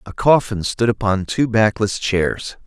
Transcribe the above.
A coffin stood upon two backless chairs.